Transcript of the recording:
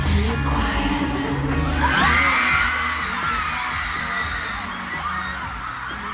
(no speech)